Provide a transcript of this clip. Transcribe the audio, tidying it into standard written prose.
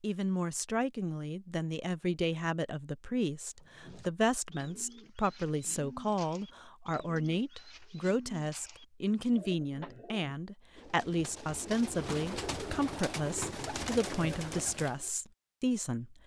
Even more strikingly than the everyday habit of the priest, the vestments, properly so called, are ornate, grotesque, inconvenient, and, at least ostensibly, comfortless to the point of distress. Thiessen,